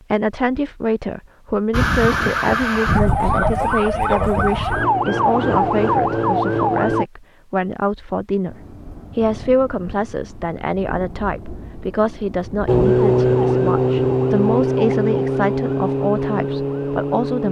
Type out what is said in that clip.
An attentive waiter who administers to every movement and anticipates every wish is also a favorite of the thoracic when out for dinner. He has fewer complexes than any other type because he does not inhibit as much. The most easily excited of all types, but also the